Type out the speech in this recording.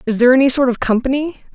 Is there any sort of company